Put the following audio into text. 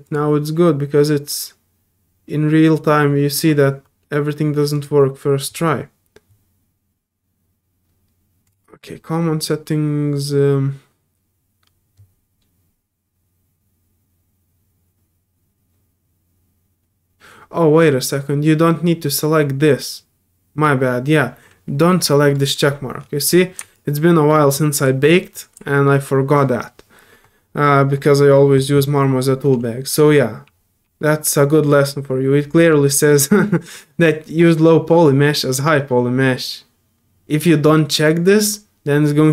Now it's good because it's in real time. You see that everything doesn't work first try. Okay, common settings. Oh, wait a second. You don't need to select this. My bad. Yeah, don't select this check mark. You see, it's been a while since I baked and I forgot that because I always use Marmoset tool bag. So yeah, that's a good lesson for you. It clearly says that use low poly mesh as high poly mesh. If you don't check this, then it's going